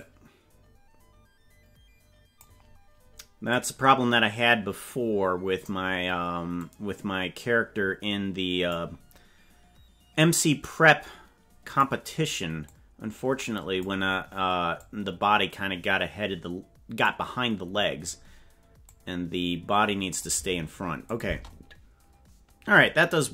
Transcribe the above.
That's a problem that I had before with my character in the MC Prep competition. Unfortunately, when the body kind of got behind the legs, and the body needs to stay in front. Okay. All right, that does